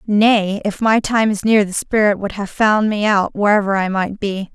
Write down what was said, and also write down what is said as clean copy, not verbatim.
Nay, if my time is near, the Spirit would have found me out wherever I might be.